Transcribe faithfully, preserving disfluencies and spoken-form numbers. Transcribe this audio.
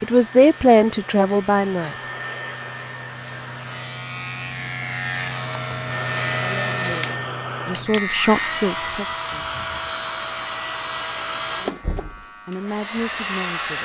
It was their plan to travel by night. A sort of shot silk texture. An imaginative noise with it.